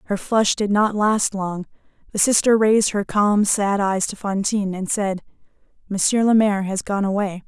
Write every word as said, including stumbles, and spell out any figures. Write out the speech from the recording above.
Her flush did not last long. The sister raised her calm, sad eyes to Fantine and said, "Monsieur le Maire has gone away."